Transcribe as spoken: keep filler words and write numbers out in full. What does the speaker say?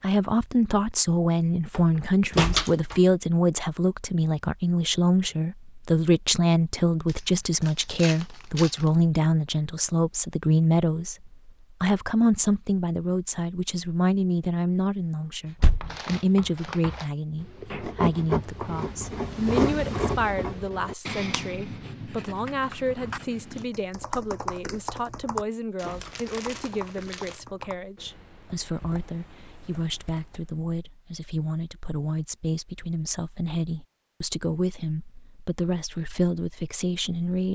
I have often thought so when, in foreign countries, where the fields and woods have looked to me like our English Loamshire, the rich land tilled with just as much care, the woods rolling down the gentle slopes of the green meadows, I have come on something by the roadside which has reminded me that I am not in Loamshire, an image of a great agony, agony of the cross. The minuet expired with the last century, but long after it had ceased to be danced publicly, it was taught to boys and girls in order to give them a graceful carriage. As for Arthur, he rushed back through the wood, as if he wanted to put a wide space between himself and Hetty. I was to go with him, but the rest were filled with vexation and rage.